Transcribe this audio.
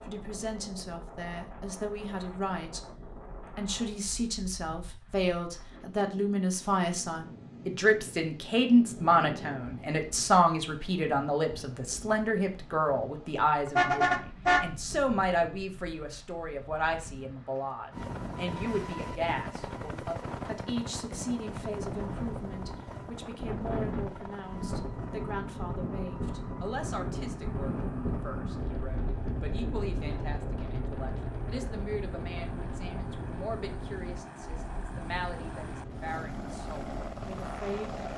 Should he present himself there as though he had it right? And should he seat himself, veiled, at that luminous fireside? It drips in cadenced monotone, and its song is repeated on the lips of the slender-hipped girl with the eyes of midnight. And so might I weave for you a story of what I see in the ballade, and you would be aghast. At each succeeding phase of improvement, which became more and more pronounced, the grandfather raved. A less artistic work at first, he wrote, but equally fantastic and intellectual. It is the mood of a man who examines with morbid, curious insistence the malady that is devouring his soul. In a fade,